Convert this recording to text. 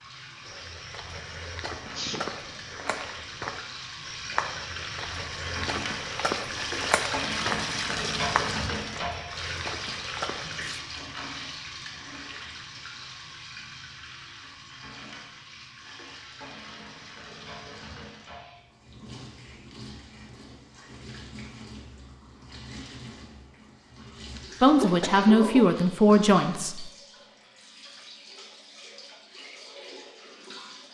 bones of which have no fewer than 4 joints.